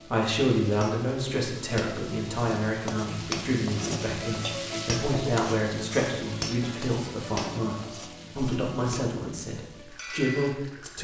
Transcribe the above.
I assure you that under no stress of terror could the entire American army have driven these things back in. They pointed out where it had stretched along the ridged hills at the far right. "On the top of my saddle," I said. "General, it's